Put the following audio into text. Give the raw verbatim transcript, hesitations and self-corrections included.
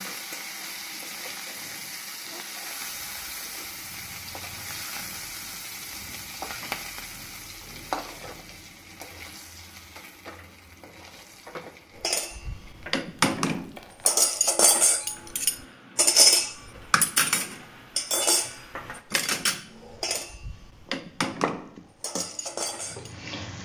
(no speech)